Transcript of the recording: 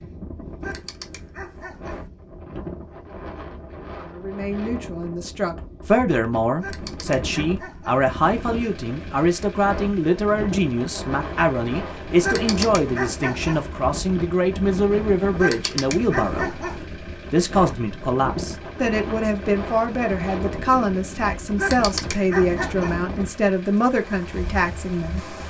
Remain neutral in the struggle. Furthermore, said she, our highfalutin, aristocratic literary genius, Macaroni, is to enjoy the distinction of crossing the great Missouri River Bridge in a wheelbarrow. This caused me to collapse. That it would have been far better had the colonists taxed themselves to pay the extra amount instead of the mother country taxing them.